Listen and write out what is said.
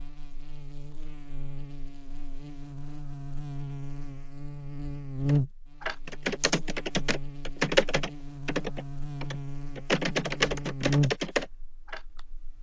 (no speech)